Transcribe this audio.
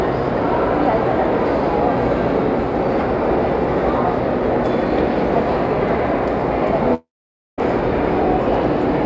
(no speech)